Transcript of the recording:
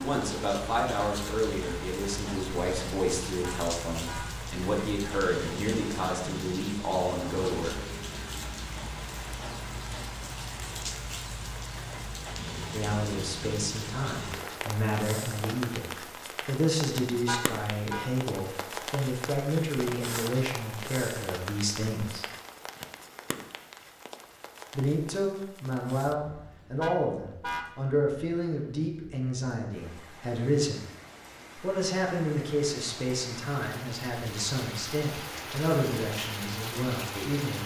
Once, about 5 hours earlier, he had listened to his wife's voice through the telephone, and what he had heard nearly caused him to leave all and go to work. Reality of space and time, and matter and the ether. For this is deduced by Hegel from the fragmentary and relational character of these things. Benito, Manuel, and all of them, under a feeling of deep anxiety, had risen. What has happened in the case of space and time has happened to some extent in other directions as well, for even